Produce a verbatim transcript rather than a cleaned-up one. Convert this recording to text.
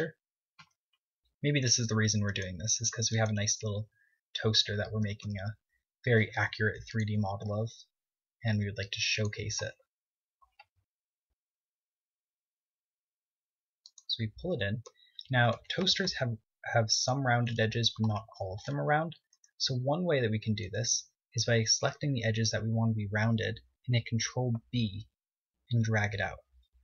Maybe this is the reason we're doing this, is because we have a nice little toaster that we're making a very accurate three D model of, and we would like to showcase it. So we pull it in. Now toasters have, have some rounded edges, but not all of them are round. So one way that we can do this is by selecting the edges that we want to be rounded and hit control B and drag it out.